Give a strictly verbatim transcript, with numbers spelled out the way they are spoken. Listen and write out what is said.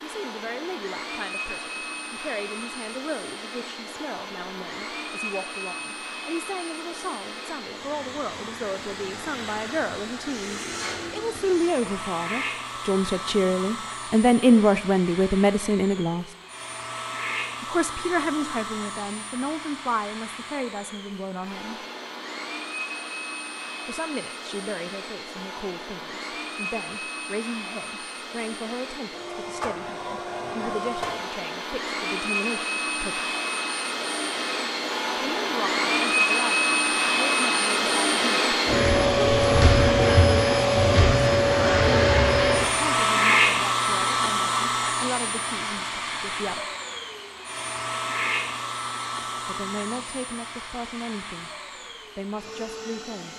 He seemed a very ladylike kind of person. He carried in his hand a rose, of which he smelled now and then as he walked along, and he sang a little song that sounded for all the world as though it were being sung by a girl in her teens. "It will soon be over, Father," John said cheerily, and then in rushed Wendy with the medicine in a glass. Of course, Peter had been trifling with them, for no one can fly unless the fairy dust has been blown on him. For some minutes she buried her face in her cold fingers, and then, raising her head, rang for her attendants with a steady hand, and with a gesture betraying a fixed determination of purpose. When Lady Walker entered the library, Lady Martin decided to meet and a lot of the keys and stuff with the other. But they may not take an active part in anything. They must just return.